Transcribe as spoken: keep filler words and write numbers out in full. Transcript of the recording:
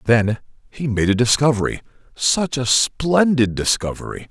Then he made a discovery, such a splendid discovery.